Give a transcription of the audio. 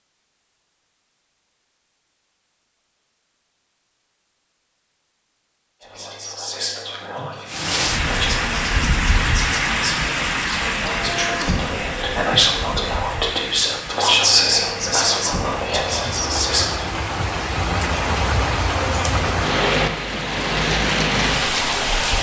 And I shall not allow him to do so, but shall say, as with a love, yes.